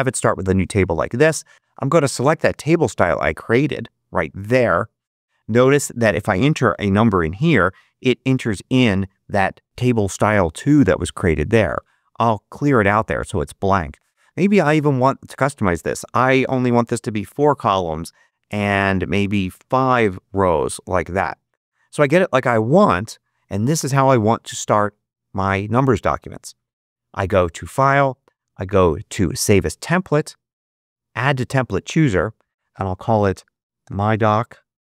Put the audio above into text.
have it start with a new table like this. I'm going to select that table style I created right there. Notice that if I enter a number in here, it enters in that table style 2 that was created there. I'll clear it out there so it's blank. Maybe I even want to customize this. I only want this to be 4 columns and maybe 5 rows like that. So I get it like I want, and this is how I want to start my numbers documents. I go to File, I go to Save as Template, Add to Template Chooser, and I'll call it My Doc